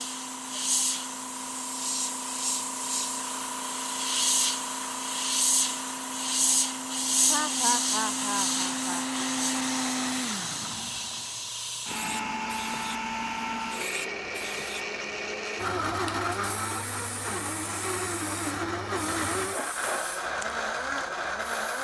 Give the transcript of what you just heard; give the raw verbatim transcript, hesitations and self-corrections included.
(no speech)